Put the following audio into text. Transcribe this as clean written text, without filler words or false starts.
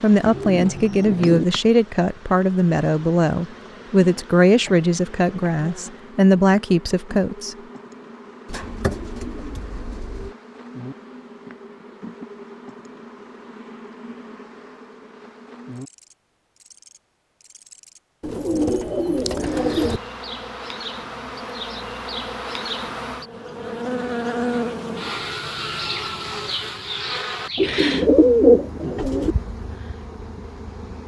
From the upland, he could get a view of the shaded cut part of the meadow below, with its grayish ridges of cut grass and the black heaps of coats.